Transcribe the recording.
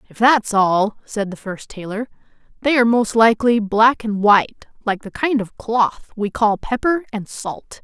"If that's all," said the first tailor, "they are most likely black and white, like the kind of cloth we call pepper and salt."